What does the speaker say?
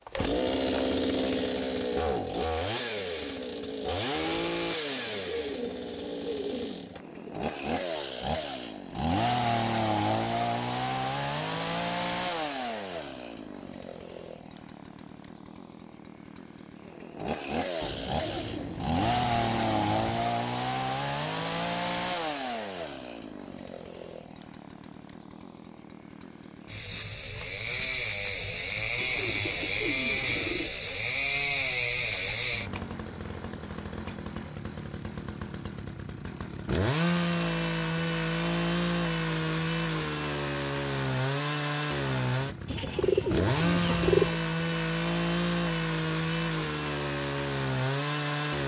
(no speech)